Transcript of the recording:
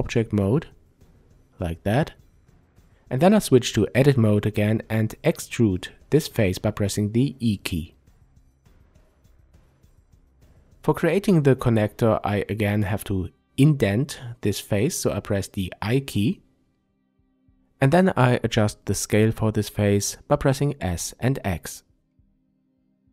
object mode, like that. And then I'll switch to edit mode again and extrude this face by pressing the E key. For creating the connector, I again have to indent this face, so I press the I key. And then I adjust the scale for this face by pressing S and X.